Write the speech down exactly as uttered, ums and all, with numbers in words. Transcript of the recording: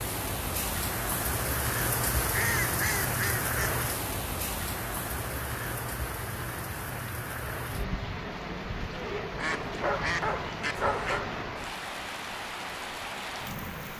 (no speech)